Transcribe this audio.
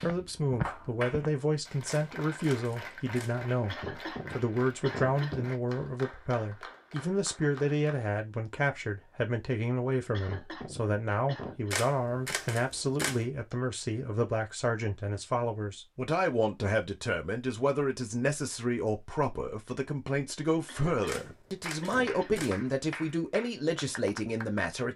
Her lips moved, but whether they voiced consent or refusal, he did not know, for the words were drowned in the whir of the propeller. Even the spirit that he had had when captured had been taken away from him, so that now he was unarmed and absolutely at the mercy of the Black Sergeant and his followers. What I want to have determined is whether it is necessary or proper for the complaints to go further. It is my opinion that if we do any legislating in the matter,